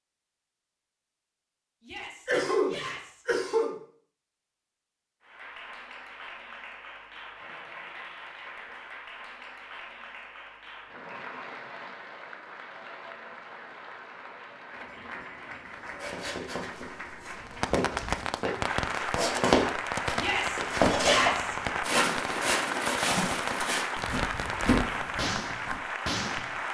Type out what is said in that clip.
Yes! Yes!